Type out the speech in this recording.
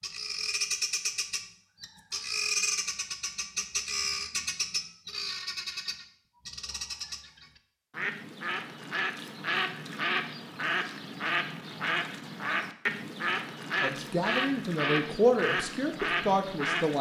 Gathering from every quarter, obscured with darkness the light.